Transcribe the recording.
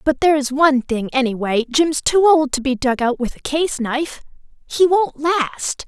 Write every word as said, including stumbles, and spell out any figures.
But there is one thing anyway. Jim's too old to be dug out with a case knife. He won't last.